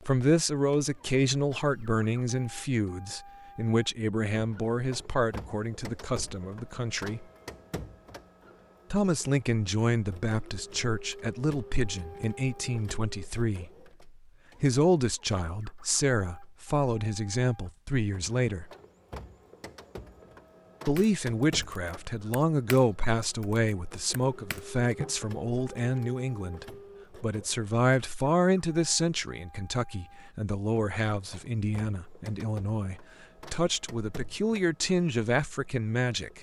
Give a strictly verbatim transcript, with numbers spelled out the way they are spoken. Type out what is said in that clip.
From this arose occasional heartburnings and feuds, in which Abraham bore his part according to the custom of the country. Thomas Lincoln joined the Baptist Church at Little Pigeon in eighteen twenty-three. His oldest child, Sarah, followed his example three years later. Belief in witchcraft had long ago passed away with the smoke of the faggots from Old and New England, but it survived far into this century in Kentucky and the lower halves of Indiana and Illinois, touched with a peculiar tinge of African magic.